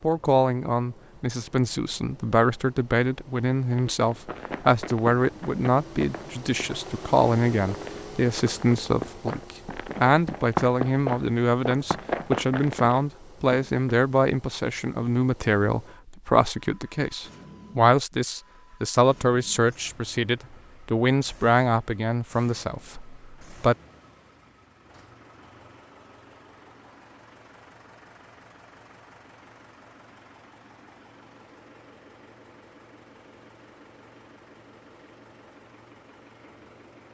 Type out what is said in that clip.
Before calling on Mrs. Bensusan, the barrister debated within himself as to whether it would not be judicious to call in again the assistance of Link, and, by telling him of the new evidence which had been found, place him thereby in possession of new material to prosecute the case. Whilst this desultory search proceeded, the wind sprang up again from the south, but